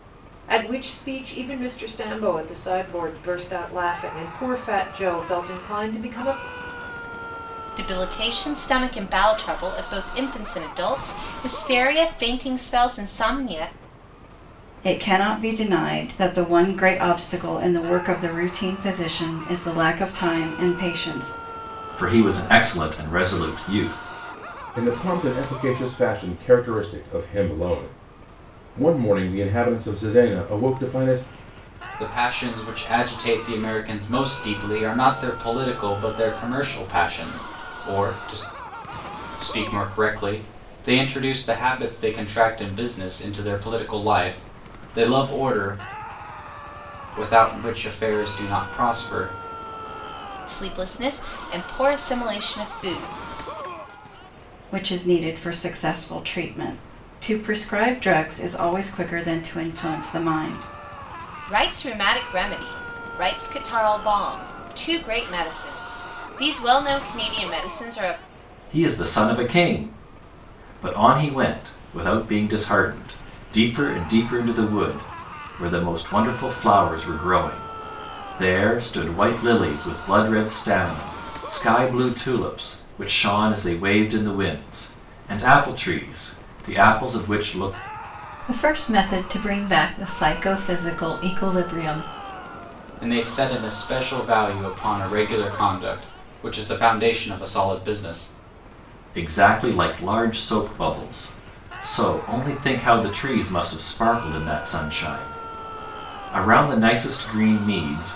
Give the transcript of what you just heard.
At which speech even Mr. Sambo at the sideboard burst out laughing, and poor fat Joe felt inclined to become a... Debilitation, stomach and bowel trouble of both infants and adults, hysteria, fainting spells, insomnia. It cannot be denied that the one great obstacle in the work of the routine physician is the lack of time and patience. For he was an excellent and resolute youth, in the prompt and efficacious fashion characteristic of him alone. One morning the inhabitants of Cesena awoke to find us... The passions which agitate the Americans most deeply are not their political but their commercial passions, or, to speak more correctly, they introduce the habits they contract in business into their political life. They love order, without which affairs do not prosper. Sleeplessness and poor assimilation of food, which is needed for successful treatment. To prescribe drugs is always quicker than to influence the mind. Wright's rheumatic remedy, Wright's catarrhal balm, 2 great medicines. These well-known Canadian medicines are... He is the son of a king. But on he went, without being disheartened, deeper and deeper into the wood, where the most wonderful flowers were growing. There stood white lilies with blood-red stamina, sky-blue tulips, which shone as they waved in the winds, and apple trees, the apples of which looked... The first method to bring back the psychophysical equilibrium. And they set an especial value upon a regular conduct, which is the foundation of a solid business. Exactly like large soap bubbles. So, only think how the trees must have sparkled in that sunshine. Around the nicest green meads